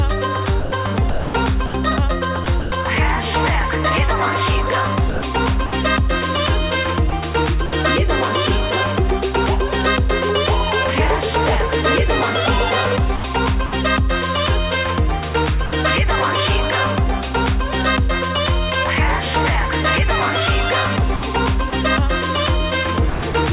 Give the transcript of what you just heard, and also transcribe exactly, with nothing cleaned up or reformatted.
(no speech)